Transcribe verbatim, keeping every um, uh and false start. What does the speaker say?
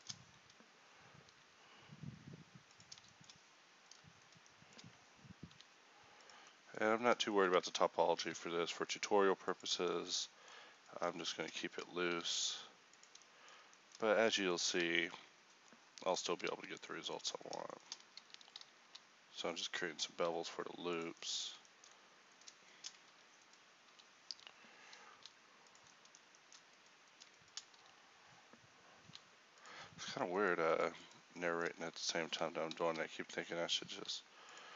And I'm not too worried about the topology for this. For tutorial purposes, I'm just going to keep it loose. But as you'll see, I'll still be able to get the results I want. So I'm just creating some bevels for the loops. It's kind of weird uh, narrating at the same time that I'm doing it. I keep thinking I should just